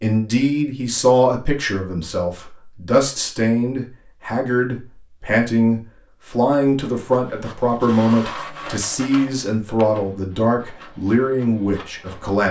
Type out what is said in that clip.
Indeed, he saw a picture of himself, dust-stained, haggard, panting, flying to the front at the proper moment to seize and throttle the dark, leering witch of calamity.